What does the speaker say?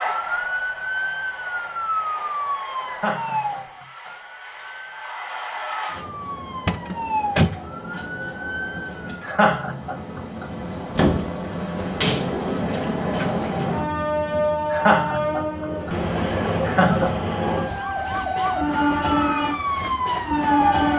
(no speech)